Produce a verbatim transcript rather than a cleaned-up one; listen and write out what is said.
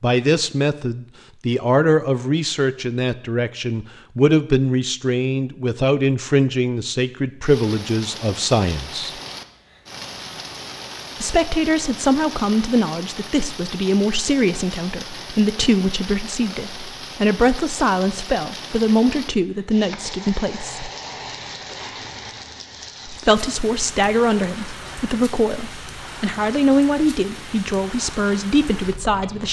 By this method, the ardor of research in that direction would have been restrained without infringing the sacred privileges of science. The spectators had somehow come to the knowledge that this was to be a more serious encounter than the two which had preceded it, and a breathless silence fell for the moment or two that the knight stood in place. He felt his horse stagger under him with the recoil, and hardly knowing what he did, he drove his spurs deep into its sides with a